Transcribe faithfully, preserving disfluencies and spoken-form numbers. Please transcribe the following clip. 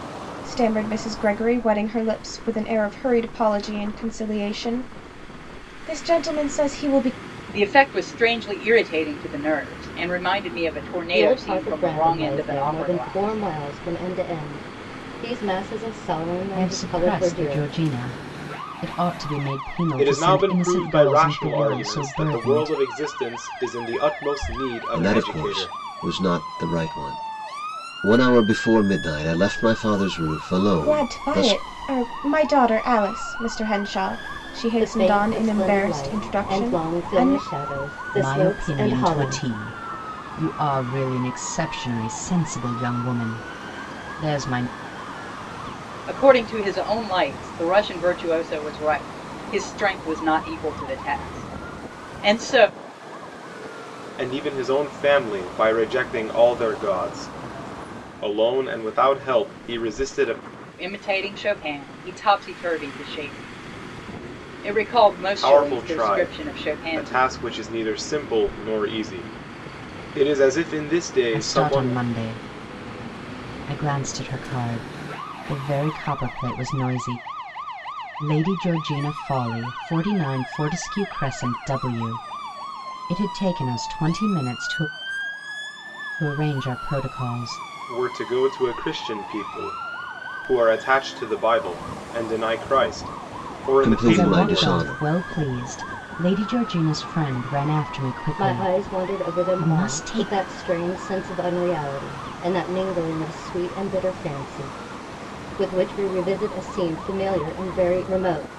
stammered Missus Greggory, wetting her lips with an air of hurried apology and conciliation. "This gentleman says he will be—" The effect was strangely irritating to the nerves, and reminded me of a tornado seen from the wrong end of an opera more than four miles from end to end. These masses of solemn and suppressed the Georgina. It ought to be made penal. It has now been proved by rational arguments so that the world of existence is in the utmost need of and that, an educator. Of course, was not the right one. One hour before midnight, I left my father's roof alone. Glad to buy Thus... it. Er, my daughter, Alice, Mister Henshaw. She hastened on in embarrassed introduction. And long thin shadows, my opinion to a T. You are really an exceptionally sensible young woman. There's my... According to his own lights, the Russian virtuoso was right. His strength was not equal to the task. And so... And even his own family, by rejecting all their gods. Alone and without help, he resisted a... Imitating Chopin, he topsy-turvied the shape. It recalled most Chopin's description of Chopin. A task which is neither simple nor easy. It is as if in this day I start someone... on Monday. I glanced at her card. The very copperplate was noisy. Lady Georgina Fawley, forty-nine Fortescue Crescent, W. It had taken us twenty minutes to, to arrange our protocols. We're to go to a Christian people who are attached to the Bible and deny Christ. Or in Complete the my dishonor. Well pleased, Lady Georgina's friend ran after me quickly. My eyes wandered over them all must take that strange sense of unreality and that mingling of sweet and bitter fancy, with which we revisit a scene familiar and very remote.